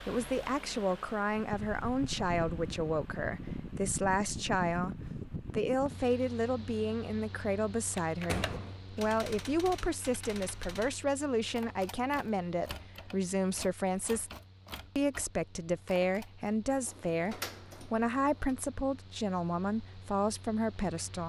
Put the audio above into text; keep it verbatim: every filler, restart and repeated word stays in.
It was the actual crying of her own child which awoke her, this last child, the ill-fated little being in the cradle beside her. "Well, if you will persist in this perverse resolution, I cannot mend it," resumed Sir Francis. "Be expected to fare, and does fare, when a high-principled gentlewoman falls from her pedestal.